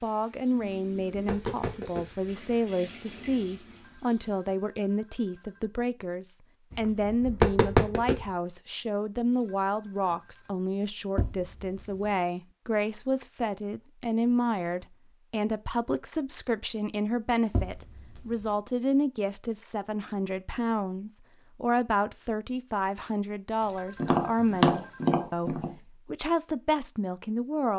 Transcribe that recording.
fog and rain made it impossible for the sailors to see until they were in the teeth of the breakers, and then the beam of the lighthouse showed them the wild rocks only a short distance away. Grace was feted and admired, and a public subscription in her benefit resulted in a gift of £700, or about $3,500 of our money, which has the best milk in the world.